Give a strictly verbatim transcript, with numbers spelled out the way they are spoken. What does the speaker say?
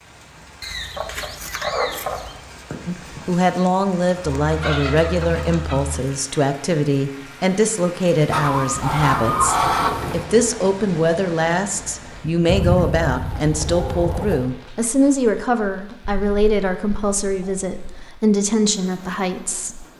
who had long lived a life of irregular impulses to activity and dislocated hours and habits. If this open weather lasts, you may go about and still pull through. As soon as he recovered, I related our compulsory visit and detention at the Heights.